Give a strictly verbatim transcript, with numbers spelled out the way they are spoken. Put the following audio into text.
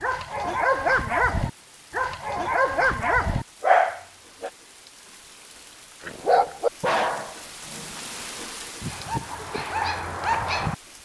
(no speech)